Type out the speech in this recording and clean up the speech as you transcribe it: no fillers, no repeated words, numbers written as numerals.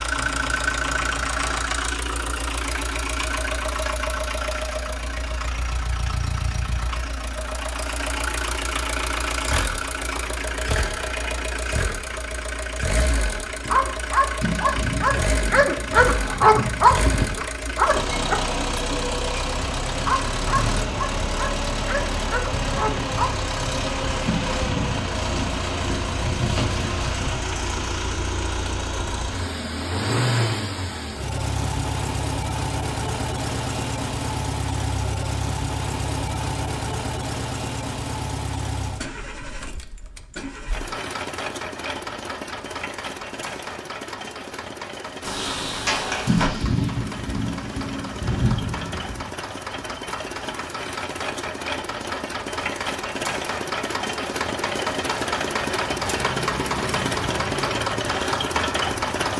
(no speech)